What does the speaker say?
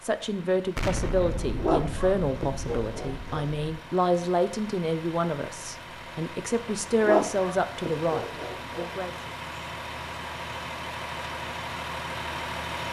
Such inverted possibility, the infernal possibility, I mean, lies latent in every one of us, and except we stir ourselves up to the right, or grace.